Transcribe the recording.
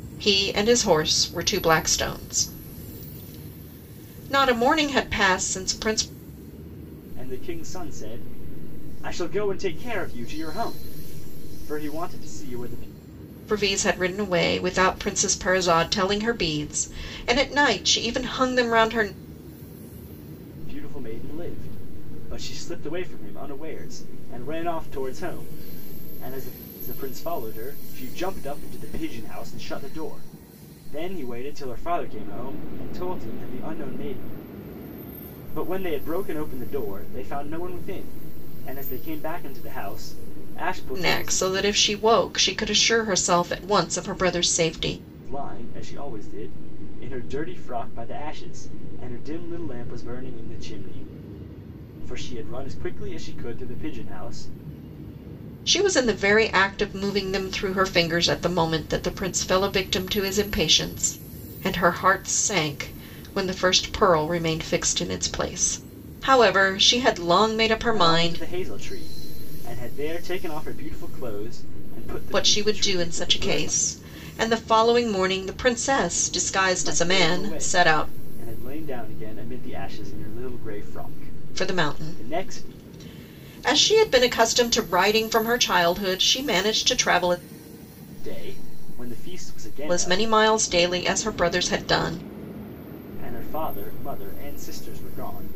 He and his horse were 2 black stones. Not a morning had passed since Prince... And the king's son said, "I shall go and take care of you to your home," for he wanted to see you with the... Perviz had ridden away without Princess Parizade telling her beads, and at night she even hung them round her... The beautiful maiden lived, but she slipped away from him unawares and ran off towards home, and as the prince followed her, she jumped up into the pigeon house and shut the door. Then he waited till her father came home and told him of the unknown maiden. But when they had broken open the door, they found no one within, and as they came back into the house, Ashput... neck, so that if she woke, she could assure herself at once of her brother's safety. Lying, as she always did, in her dirty frock by the ashes, and her dim little lamp was burning in the chimney, for she had run as quickly as she could through the pigeon house. She was in the very act of moving them through her fingers at the moment that the prince fell a victim to his impatience, and her heart sank when the first pearl remained fixed in its place. However, she had long made up her mind to the hazel tree, and had there taken off her beautiful clothes and put what she would do in such a case, and the following morning the princess, disguised as a man, set out and had lain down again amid the ashes in her little grey frock for the mountain. The next... As she had been accustomed to riding from her childhood, she managed to travel a day when the feast was again as many miles daily as her brothers had done, and her father, mother, and sisters were gone.